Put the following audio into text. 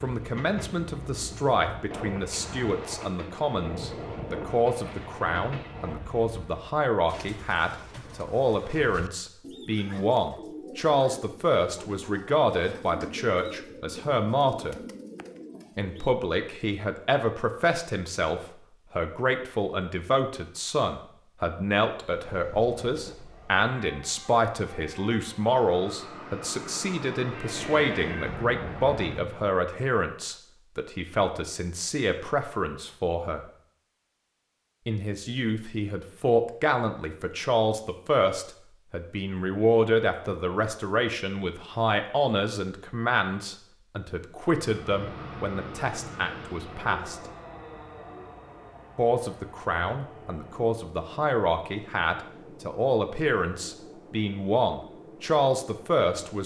From the commencement of the strife between the Stuarts and the Commons, the cause of the Crown and the cause of the hierarchy had, to all appearance, been one. Charles I was regarded by the Church as her martyr. In public he had ever professed himself her grateful and devoted son, had knelt at her altars, and, in spite of his loose morals, had succeeded in persuading the great body of her adherents that he felt a sincere preference for her. In his youth he had fought gallantly for Charles I, had been rewarded after the Restoration with high honours and commands, and had quitted them when the Test Act was passed. The cause of the Crown and the cause of the hierarchy had, to all appearance, been one. Charles I was